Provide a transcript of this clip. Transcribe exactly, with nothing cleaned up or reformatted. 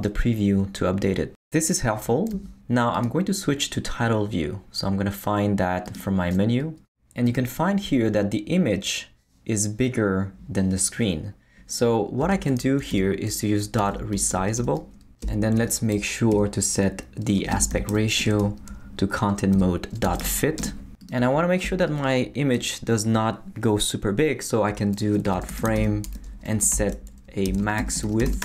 the preview to update it. This is helpful. Now I'm going to switch to title view. So I'm going to find that from my menu. And you can find here that the image is bigger than the screen. So what I can do here is to use dot resizable. And then let's make sure to set the aspect ratio to content mode dot fit. And I want to make sure that my image does not go super big. So I can do dot frame and set a max width